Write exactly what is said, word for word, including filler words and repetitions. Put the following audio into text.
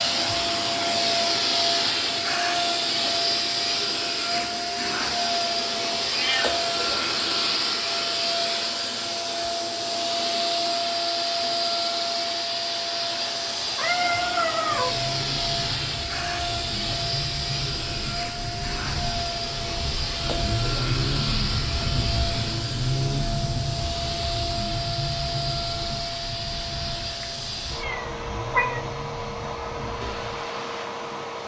(no speech)